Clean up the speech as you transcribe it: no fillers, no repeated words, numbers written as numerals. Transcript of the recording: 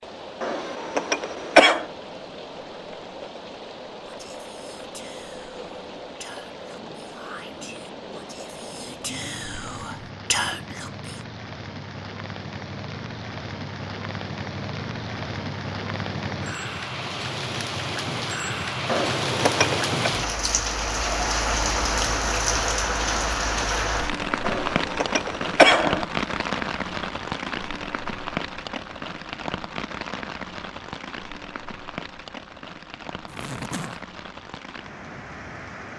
(no speech)